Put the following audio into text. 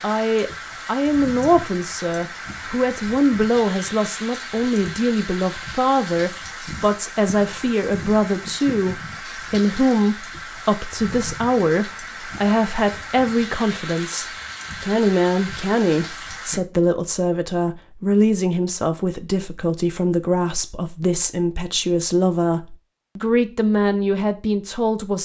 I am an orphan, sir, who at one blow has lost not only a dearly beloved father, but, as I fear, a brother too, in whom, up to this hour, I have had every confidence." "Canny, man, canny," said the little servitor, releasing himself with difficulty from the grasp of this impetuous lover. "Greet the man you had been told was